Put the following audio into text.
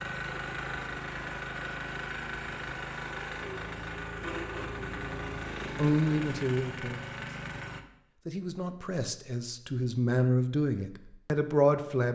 Only material points. That he was not pressed as to his manner of doing it. Had a broad phlegm